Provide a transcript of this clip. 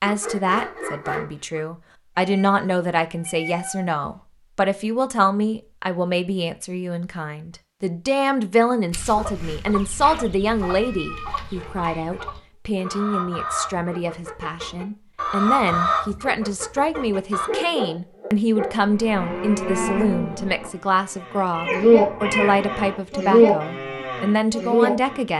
"As to that," said Barnaby True, "I do not know that I can say yes or no. But if you will tell me, I will maybe answer you in kind." "The damned villain insulted me, and insulted the young lady," he cried out, panting in the extremity of his passion. "And then he threatened to strike me with his cane, and he would come down into the saloon to mix a glass of grog, or to light a pipe of tobacco, and then to go on deck again.